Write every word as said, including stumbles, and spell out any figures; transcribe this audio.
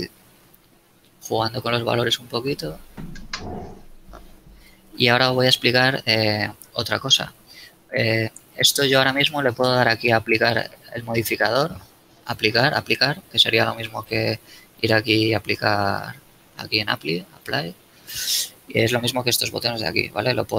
jugando con los valores un poquito. Y ahora voy a explicar eh, otra cosa. Eh, esto yo ahora mismo le puedo dar aquí a aplicar el modificador, aplicar, aplicar, que sería lo mismo que ir aquí y aplicar aquí en Apply, Apply. Y es lo mismo que estos botones de aquí, ¿vale? Lo puedo